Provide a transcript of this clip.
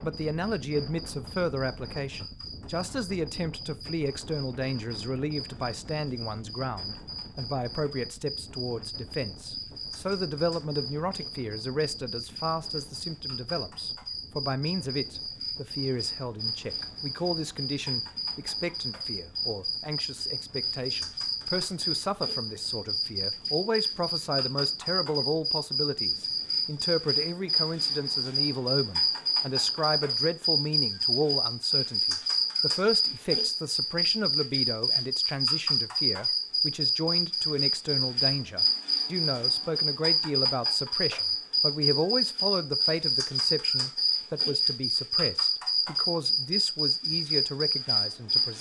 But the analogy admits of further application. Just as the attempt to flee external danger is relieved by standing one's ground and by appropriate steps towards defense, so the development of neurotic fear is arrested as fast as the symptom develops, for by means of it, the fear is held in check. We call this condition expectant fear or anxious expectation. Persons who suffer from this sort of fear always prophesy the most terrible of all possibilities, interpret every coincidence as an evil omen, and ascribe a dreadful meaning to all uncertainty. The first effects the suppression of libido and its transition to fear, which is joined to an external danger. You know, spoken a great deal about suppression, but we have always followed the fate of the conception that was to be suppressed, because this was easier to recognize and to present.